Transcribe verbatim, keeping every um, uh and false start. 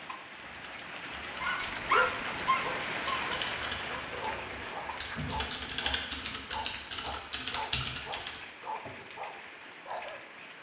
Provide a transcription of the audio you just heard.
(no speech)